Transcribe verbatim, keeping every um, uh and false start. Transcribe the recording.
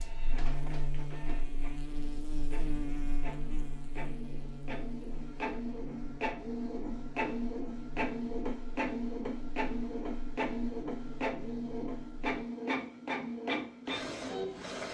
(no speech)